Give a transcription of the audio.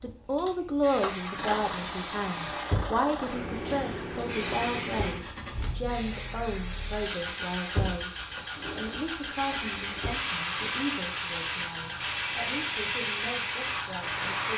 With all the glories in the garden in his hands, why did he prefer to call his own Jem's own progress while away? And Mr. Carson's impressions were evil towards Mary. At least they didn't make this right.